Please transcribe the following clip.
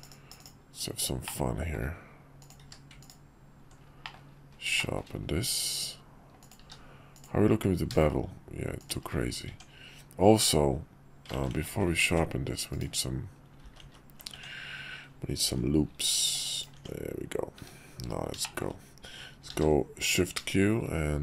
Let's have some fun here. Sharpen this. How are we looking with the bevel? Yeah, too crazy. Also, before we sharpen this, we need some loops. There we go. Now let's go. Let's go Shift Q and